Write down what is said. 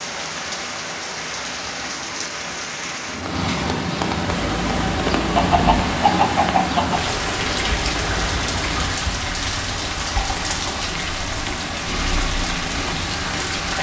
(no speech)